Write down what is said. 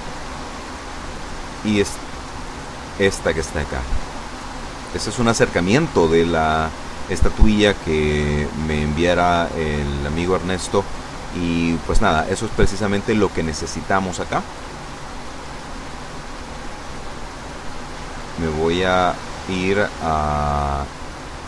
y esta que está acá. Este es un acercamiento de la estatuilla que me enviara el amigo Ernesto. Y pues nada, eso es precisamente lo que necesitamos acá. Me voy a ir a